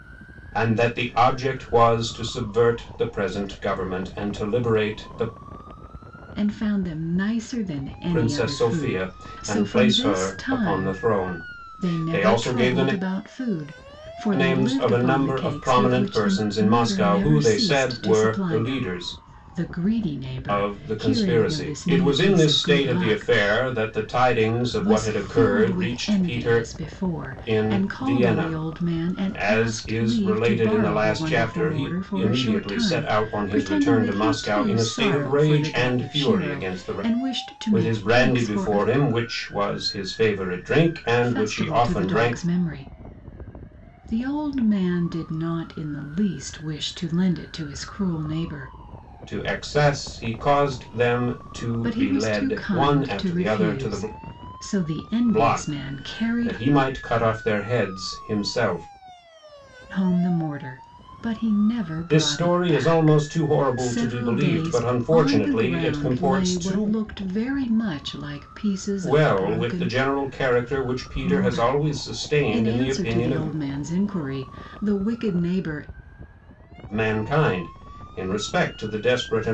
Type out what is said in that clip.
and that the object was to subvert the present government and to liberate the and found them nicer than any Princess Sophia and place her upon the throne. They also gave them names of a number of prominent persons in Moscow who they said were the leaders of the conspiracy. It was in this state of the affair that the tidings of what had occurred reached Peter in Vienna. As is related in the last chapter, he immediately set out on his return to Moscow in a state of rage and fury against the Russians, with his brandy before him, which was his favorite drink, and which he often drank. The old man did not in the least wish to lend it to his cruel neighbor. To excess, he caused them to be led one after the other to the so the envious man carried that he might cut off their heads himself. Home the mortar, but he never. This story is almost too horrible to be believed, but unfortunately it comports too looked very much like pieces well with the general character which Peter has always sustained in the opinion of old man's inquiry, the wicked neighbor mankind, in respect to the desperate and